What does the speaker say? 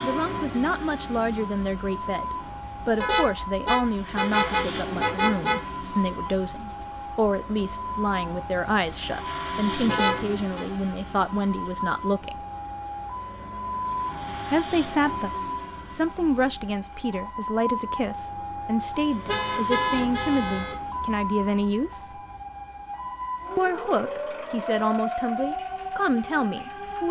The rock was not much larger than their great bed, but of course they all knew how not to take up much room, and they were dozing, or at least lying with their eyes shut, and pinching occasionally when they thought Wendy was not looking. As they sat thus, something brushed against Peter as light as a kiss, and stayed there, as if saying timidly, "Can I be of any use?" "You are Hook?" he said almost humbly. "Come, tell me, who